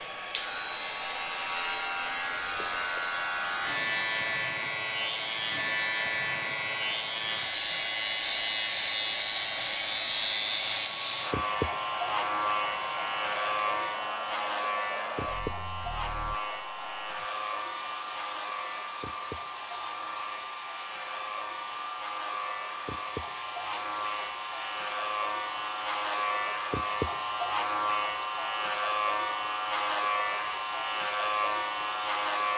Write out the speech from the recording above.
(no speech)